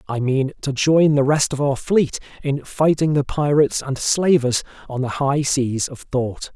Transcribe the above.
I mean to join the rest of our fleet in fighting the pirates and slavers on the high seas of thought.